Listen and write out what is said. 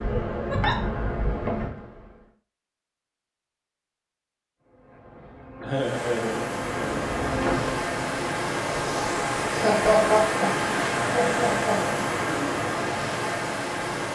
(no speech)